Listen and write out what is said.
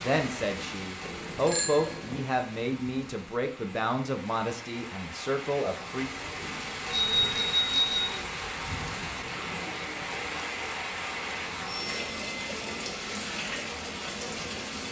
Then said she, O folk, ye have made me to break the bounds of modesty and the circle of free.